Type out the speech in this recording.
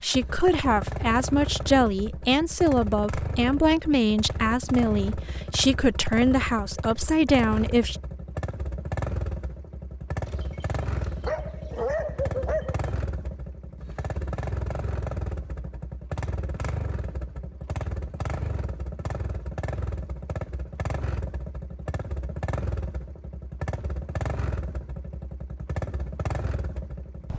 She could have as much jelly and syllabub and blancmange as Milly. She could turn the house upside down if